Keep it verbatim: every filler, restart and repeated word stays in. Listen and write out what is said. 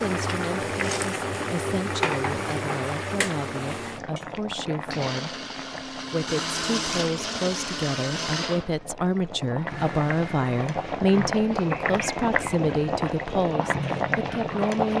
instrument is essentially of an electromagnet of horseshoe form, with its two poles close together and with its armature, a bar of iron, maintained in close proximity to the poles, but kept normally